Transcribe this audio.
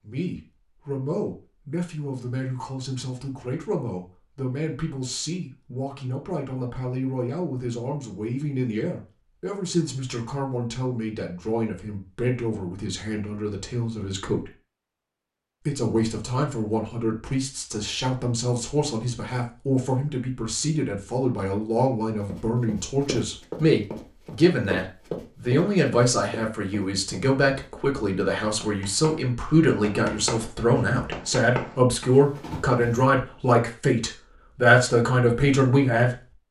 Me, Rameau, nephew of the man who calls himself the Great Rameau, the man people see walking upright on the Palais Royal with his arms waving in the air. Ever since Mr. Carmontel made that drawing of him bent over with his hand under the tails of his coat. It's a waste of time for 100 priests to shout themselves hoarse on his behalf, or for him to be preceded and followed by a long line of burning torches. Me, given that, the only advice I have for you is to go back quickly to the house where you so imprudently got yourself thrown out. Sad, obscure, cut and dried, like fate. That's the kind of patron we have.